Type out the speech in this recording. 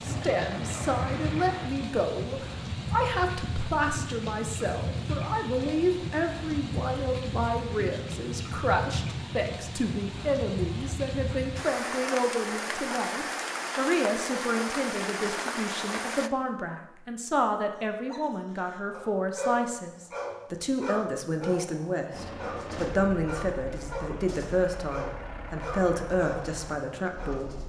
Stand aside and let me go. I have to plaster myself, for I believe every one of my ribs is crushed, thanks to the enemies that have been trampling over me tonight. Maria superintended the distribution of the barmbrack and saw that every woman got her 4 slices. The 2 eldest went east and west, but Dumbling's feather did the first time, and fell to earth just by the trapdoor.